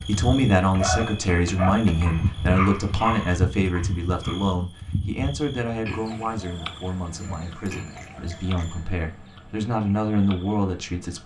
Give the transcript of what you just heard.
He told me that on the secretary's reminding him that I looked upon it as a favor to be left alone, he answered that I had grown wiser in the 4 months of my imprisonment. It is beyond compare. There's not another in the world that treats its